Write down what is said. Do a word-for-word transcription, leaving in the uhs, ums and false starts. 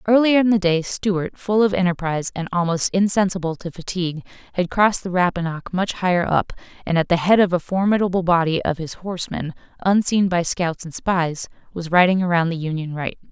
Earlier in the day, Stuart, full of enterprise and almost insensible to fatigue, had crossed the Rappahannock much higher up, and at the head of a formidable body of his horsemen, unseen by scouts and spies, was riding around the Union right.